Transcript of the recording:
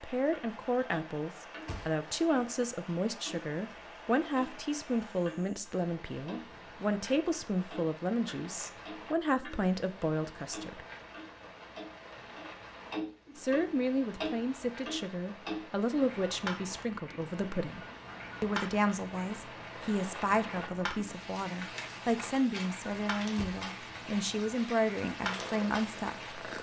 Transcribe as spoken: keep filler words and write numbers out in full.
Pared and cored apples, allow two ounces of moist sugar, one half teaspoonful of minced lemon peel, one tablespoonful of lemon juice, one half pint of boiled custard. Serve merely with plain sifted sugar, a little of which may be sprinkled over the pudding. Where the damsel was, he espied her with a piece of water, like sunbeams sorted on a needle, when she was embroidering at a frame unstuck.